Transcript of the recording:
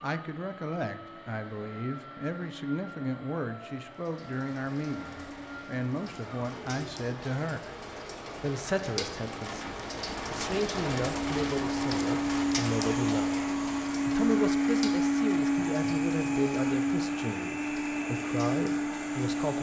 I could recollect, I believe, every significant word she spoke during our meeting, and most of what I said to her. Then Ceteris had proceeded, strangely enough, nobody saw, and nobody laughed. Tommy was christened as seriously as he would have been under a Christian name. He cried, he was called